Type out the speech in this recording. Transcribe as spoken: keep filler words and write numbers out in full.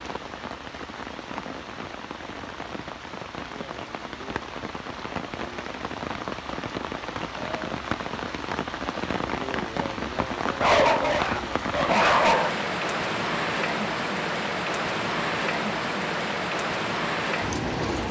(no speech)